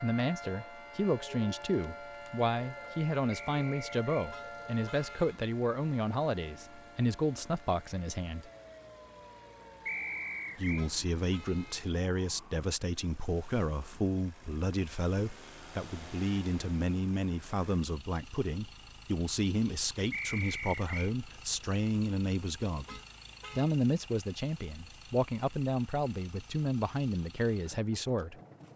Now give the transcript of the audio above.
And the master, he looked strange too. Why, he had on his fine lace jabot, and his best coat that he wore only on holidays, and his gold snuff-box in his hand. You will see a vagrant, hilarious, devastating porker, a full-blooded fellow that would bleed into many, many fathoms of black pudding. You will see him escaped from his proper home, straying in a neighbour's garden. Down in the midst was the champion, walking up and down proudly with 2 men behind him to carry his heavy sword.